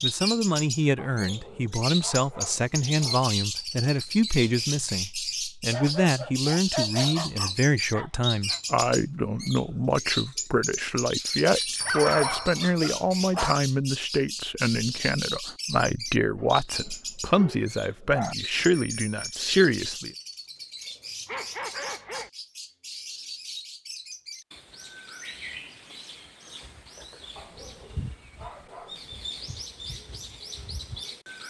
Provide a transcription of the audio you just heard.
With some of the money he had earned, he bought himself a second-hand volume that had a few pages missing. And with that, he learned to read in a very short time. I don't know much of British life yet, for I've spent nearly all my time in the States and in Canada. My dear Watson, clumsy as I've been, you surely do not seriously...